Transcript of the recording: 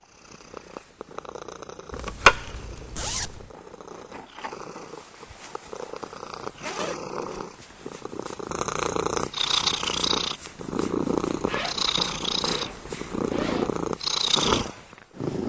(no speech)